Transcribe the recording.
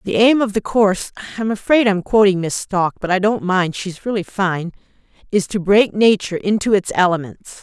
The aim of the course, I'm afraid I'm quoting Miss Stalk, but I don't mind, she's really fine, is to break nature into its elements.